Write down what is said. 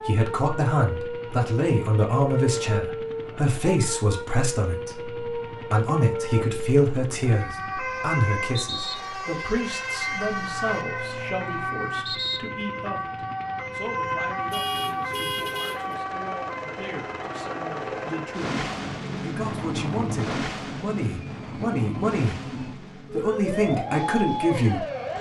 He had caught the hand that lay on the arm of his chair. Her face was pressed on it, and on it he could feel her tears and her kisses. The priests themselves shall be forced to eat of it. So the private ministry was there to serve the truth. You got what you wanted. Money. The only thing I couldn't give you